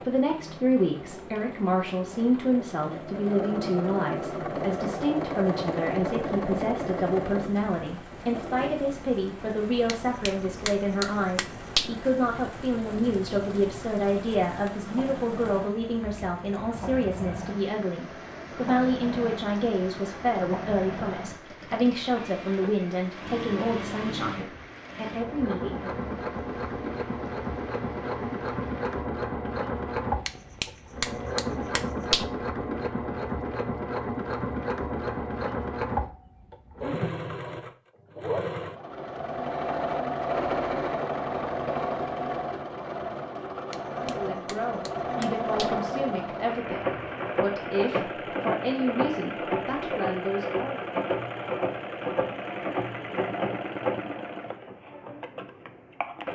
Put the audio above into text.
For the next 3 weeks, Eric Marshall seemed to himself to be living 2 lives, as distinct from each other as if he possessed a double personality. In spite of his pity for the real suffering displayed in her eyes, he could not help feeling amused over the absurd idea of this beautiful girl believing herself in all seriousness to be ugly. The valley into which I gazed was fair with early promise, having shelter from the wind and taking all the sunshine. At every meeting, You've been all-consuming everything. What if, for any reason, that plan goes wrong?